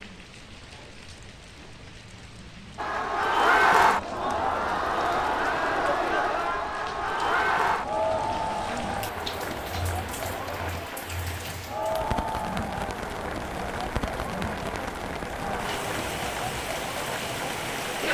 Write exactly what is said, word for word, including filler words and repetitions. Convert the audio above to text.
(no speech)